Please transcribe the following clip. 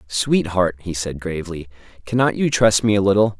"Sweetheart," he said gravely, "cannot you trust me a little?